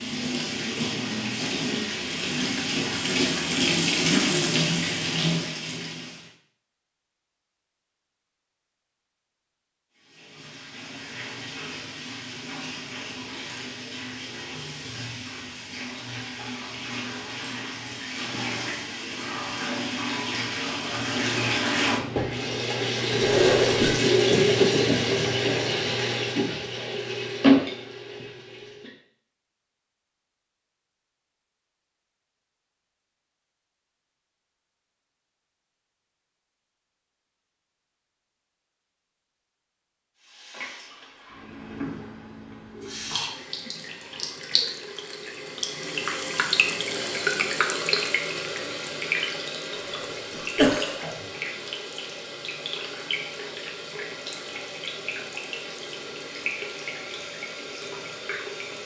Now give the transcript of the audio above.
(no speech)